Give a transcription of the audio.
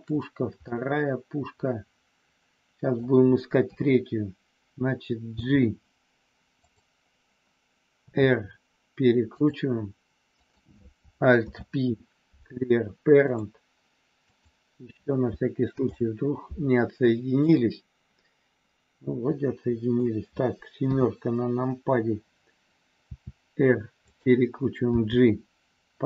пушка, вторая пушка. Сейчас будем искать третью. Значит, G, R перекручиваем. Alt P, Clear Parent. Еще на всякий случай, вдруг не отсоединились. Ну, вроде отсоединились. Так, семерка на нампаде. R перекручиваем G.